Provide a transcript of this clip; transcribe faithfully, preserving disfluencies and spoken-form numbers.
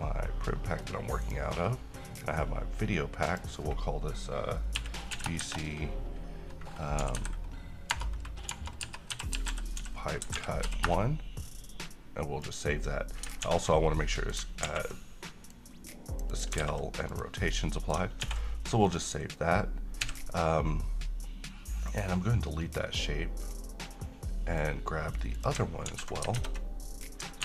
my print pack that I'm working out of. I have my video pack, so we'll call this uh, B C um, pipe cut one, and we'll just save that. Also, I want to make sure uh, the scale and rotation's applied, so we'll just save that. Um, and I'm going to delete that shape and grab the other one as well.